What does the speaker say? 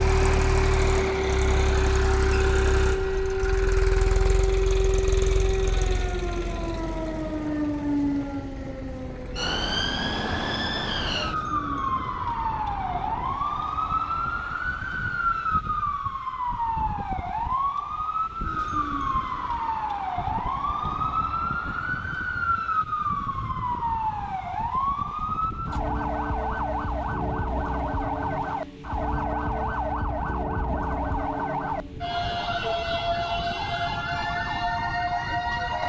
(no speech)